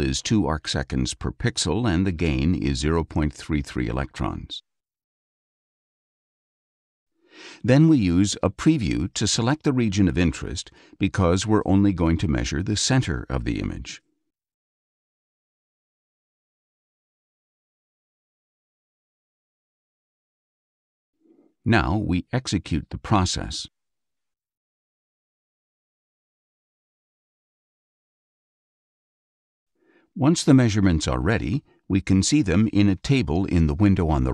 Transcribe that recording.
is 2 arcseconds per pixel and the gain is 0.33 electrons. Then we use a preview to select the region of interest because we're only going to measure the center of the image. Now we execute the process. Once the measurements are ready, we can see them in a table in the window on the